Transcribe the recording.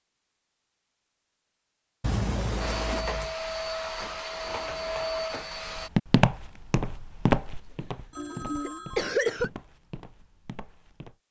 (no speech)